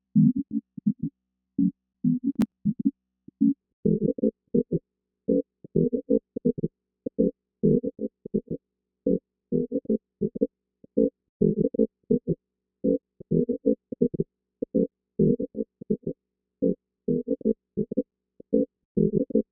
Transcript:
(no speech)